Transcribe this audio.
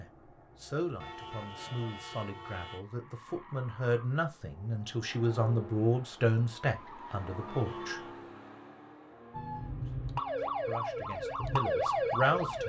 so light upon the smooth solid gravel that the footman heard nothing until she was on the broad stone step under the porch. Brushed against the pillars roused